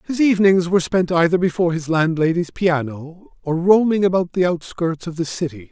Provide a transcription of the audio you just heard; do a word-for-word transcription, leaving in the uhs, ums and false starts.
His evenings were spent either before his landlady's piano or roaming about the outskirts of the city,